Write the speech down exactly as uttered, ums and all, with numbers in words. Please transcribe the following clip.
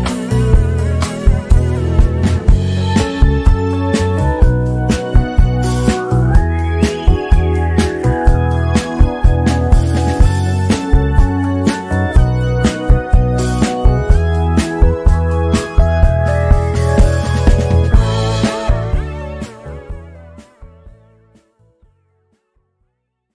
(no speech)